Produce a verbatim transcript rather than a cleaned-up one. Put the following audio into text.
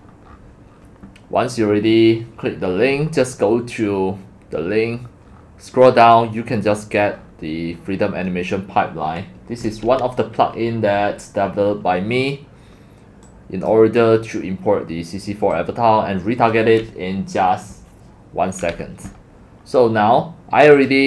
Once you already click the link, just go to the link, scroll down, you can just get the Freedom Animation Pipeline. This is one of the plugins that's developed by me in order to import the C C four avatar and retarget it in just one second. So now I already